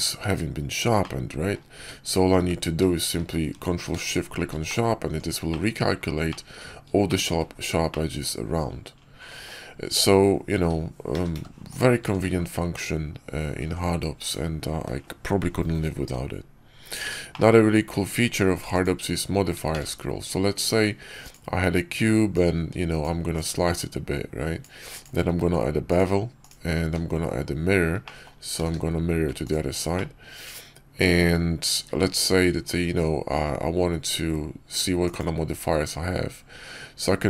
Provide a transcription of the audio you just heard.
having been sharpened, right? So all I need to do is simply Control-Shift-click on sharpen, and this will recalculate all the sharp edges around. So, you know, very convenient function in HardOps, and I probably couldn't live without it. Another really cool feature of HardOps is modifier scroll. So let's say I had a cube and, you know, I'm gonna slice it a bit, right? Then I'm gonna add a bevel and I'm gonna add a mirror. So I'm gonna mirror to the other side. And let's say that, you know, I wanted to see what kind of modifiers I have. So I can